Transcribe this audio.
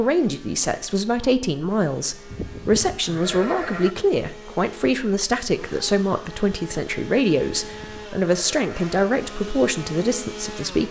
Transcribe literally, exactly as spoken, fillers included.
The range of these sets was about eighteen miles. Reception was remarkably clear, quite free from the static that so marked the twentieth century radios, and of a strength in direct proportion to the distance of the speakers.